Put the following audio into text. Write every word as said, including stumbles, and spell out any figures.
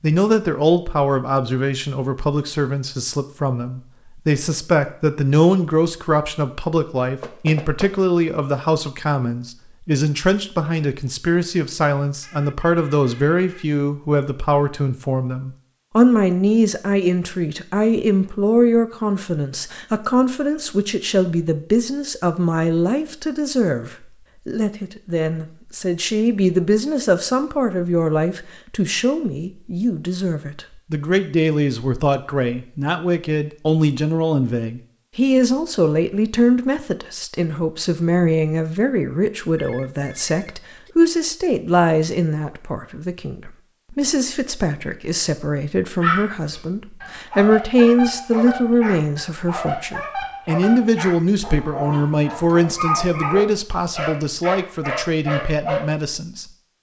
They know that their old power of observation over public servants has slipped from them. They suspect that the known gross corruption of public life, and particularly of the House of Commons, is entrenched behind a conspiracy of silence on the part of those very few who have the power to inform them. On my knees I entreat, I implore your confidence, a confidence which it shall be the business of my life to deserve. Let it, then, said she, be the business of some part of your life to show me you deserve it. The great dailies were thought grey, not wicked, only general and vague. He is also lately turned Methodist, in hopes of marrying a very rich widow of that sect, whose estate lies in that part of the kingdom. Missus Fitzpatrick is separated from her husband, and retains the little remains of her fortune. An individual newspaper owner might, for instance, have the greatest possible dislike for the trade in patent medicines.